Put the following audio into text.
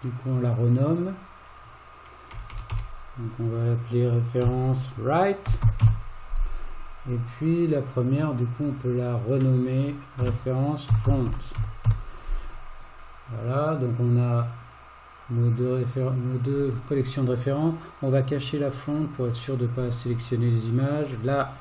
Du coup on la renomme. Donc on va l'appeler référence write. Et puis la première, du coup on peut la renommer référence font. Voilà, donc on a nos deux collections de références. On va cacher la font pour être sûr de ne pas sélectionner les images. Là